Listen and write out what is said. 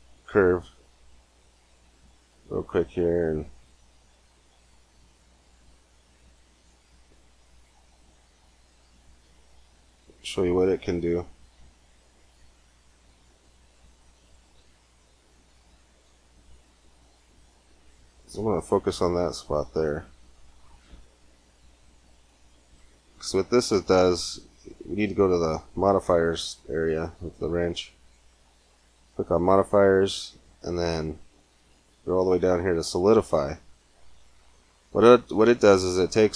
curve real quick here, and show you what it can do. So I'm going to focus on that spot there. So what this does, we need to go to the modifiers area with the wrench. Click on modifiers and then go all the way down here to solidify. What it does is it takes